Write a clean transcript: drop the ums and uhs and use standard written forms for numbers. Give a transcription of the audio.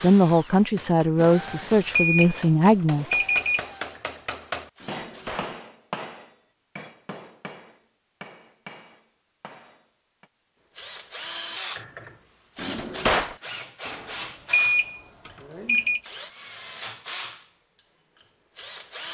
Then the whole countryside arose to search for the missing Agnes.